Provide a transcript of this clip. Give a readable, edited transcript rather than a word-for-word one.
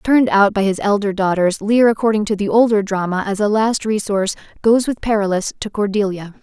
turned out by his elder daughters, Lear, according to the older drama, as a last resource, goes with Perillus to Cordelia.